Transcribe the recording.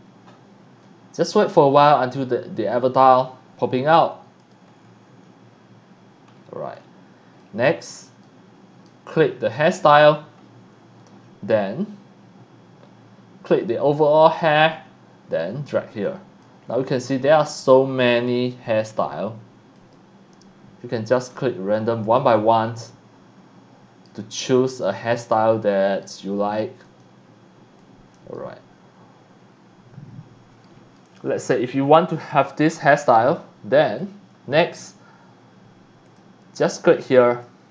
Just wait for a while until the avatar popping out. Alright. Next, click the hairstyle. Then click the overall hair. Then drag here. Now you can see there are so many hairstyles. You can just click random one by one to choose a hairstyle that you like. Alright. Let's say if you want to have this hairstyle, then next, just click here